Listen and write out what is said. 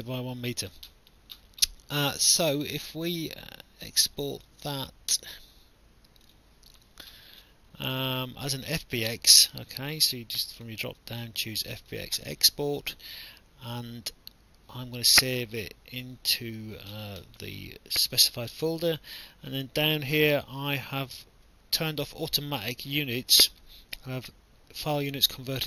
by 1 meter. So if we export that as an FBX, okay, so you just from your drop down choose FBX export, and I'm going to save it into the specified folder, and then down here I have turned off automatic units of file units converted